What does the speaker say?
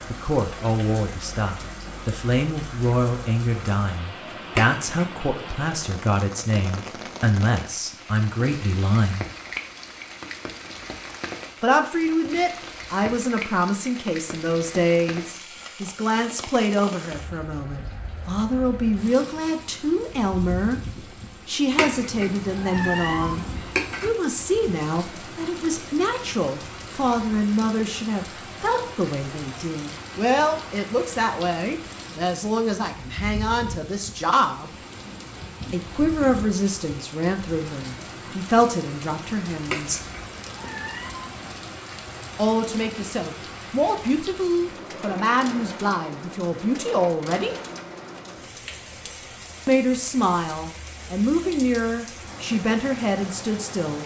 The court all wore the style, the flame of royal anger dying. That's how court plaster got its name, unless I'm greatly lying. But I'm free to admit I wasn't a promising case in those days. His glance played over her for a moment. Father'll be real glad too, Elmer. She hesitated and then went on. You must see now that it was natural Father and Mother should have felt the way they did. Well, it looks that way, as long as I can hang on to this job. A quiver of resistance ran through her. He felt it and dropped her hands. Oh, to make yourself more beautiful for a man who's blind with your beauty already? Made her smile, and moving nearer, she bent her head and stood still,